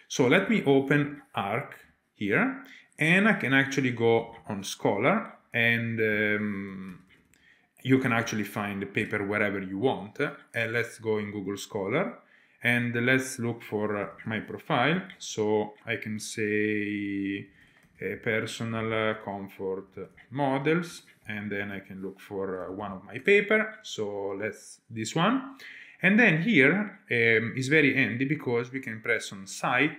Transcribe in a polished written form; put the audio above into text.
So let me open Arc here, and I can actually go on Scholar, and you can actually find the paper wherever you want. And let's go in Google Scholar, and let's look for my profile. So I can say personal comfort models, and then I can look for one of my paper. So this one. And then here is very handy because we can press on Cite